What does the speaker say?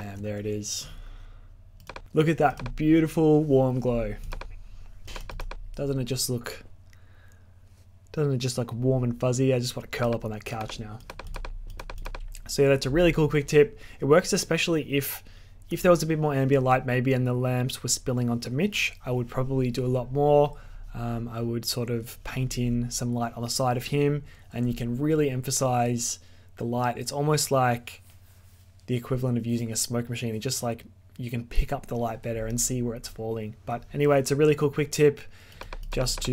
And there it is. Look at that beautiful warm glow. Doesn't it just look like warm and fuzzy? I just want to curl up on that couch now. So yeah, that's a really cool quick tip. It works especially if there was a bit more ambient light maybe and the lamps were spilling onto Mitch. I would probably do a lot more. I would sort of paint in some light on the side of him, and you can really emphasize the light. It's almost like the equivalent of using a smoke machine. It's just like you can pick up the light better and see where it's falling. But anyway, it's a really cool quick tip just to